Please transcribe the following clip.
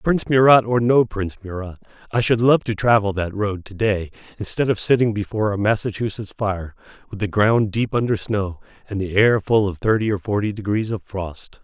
Prince Murat or no Prince Murat, I should love to travel that road today instead of sitting before a Massachusetts fire with the ground deep under snow and the air full of 30 or 40 degrees of frost.